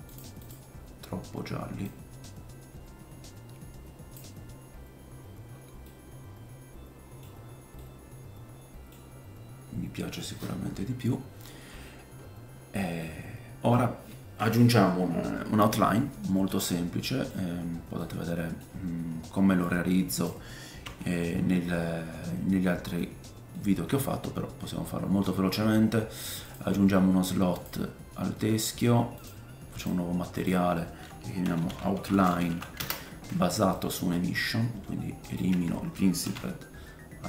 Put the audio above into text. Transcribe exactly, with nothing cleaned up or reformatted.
Troppo gialli. Mi piace sicuramente di più. E ora aggiungiamo un, un outline molto semplice, eh, potete vedere mh, come lo realizzo eh, nel, negli altri video che ho fatto, però possiamo farlo molto velocemente. Aggiungiamo uno slot al teschio, facciamo un nuovo materiale che chiamiamo outline basato su un emission, quindi elimino il principal